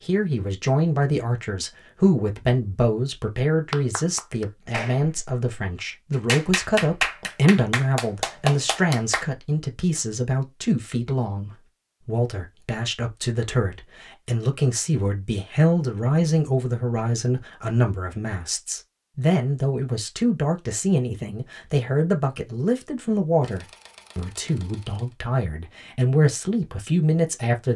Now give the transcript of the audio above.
Here he was joined by the archers, who, with bent bows, prepared to resist the advance of the French. The rope was cut up and unraveled, and the strands cut into pieces about 2 feet long. Walter dashed up to the turret, and looking seaward beheld rising over the horizon a number of masts. Then, though it was too dark to see anything, they heard the bucket lifted from the water. They were too dog-tired, and were asleep a few minutes after